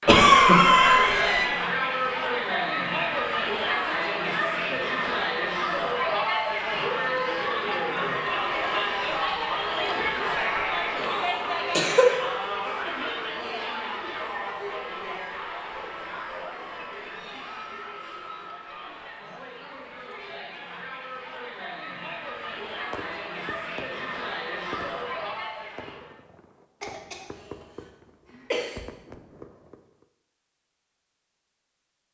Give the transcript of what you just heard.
(no speech)